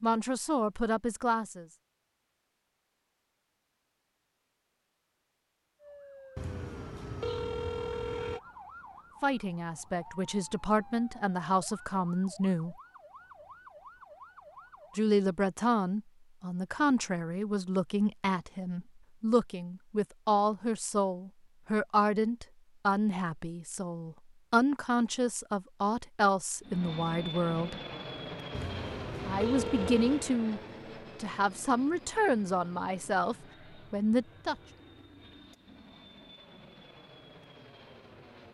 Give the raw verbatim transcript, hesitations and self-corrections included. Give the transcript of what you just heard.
Montresor put up his glasses. Fighting aspect which his department and the House of Commons knew. Julie Le Breton, on the contrary, was looking at him, looking with all her soul, her ardent, unhappy soul, unconscious of aught else in the wide world. I was beginning to, to have some returns on myself when the Dutch...